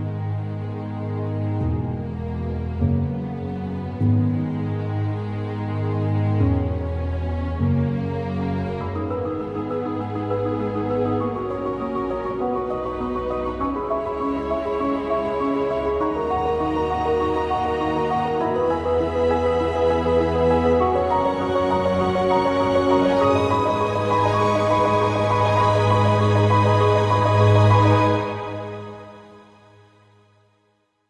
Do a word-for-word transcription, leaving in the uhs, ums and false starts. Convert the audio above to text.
(no speech)